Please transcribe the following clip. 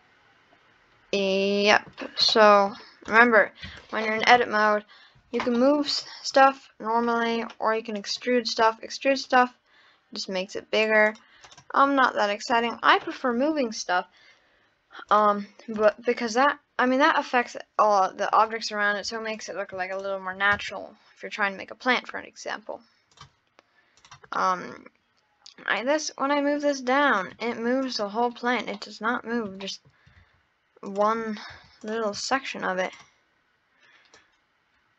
Yep, so remember, when you're in edit mode, you can move stuff normally, or you can extrude stuff. Extrude stuff just makes it bigger. Not that exciting. I prefer moving stuff, but because that affects all the objects around it, so it makes it look like a little more natural if you're trying to make a plant, for an example. When I move this down, it moves the whole plant. It does not move just one little section of it.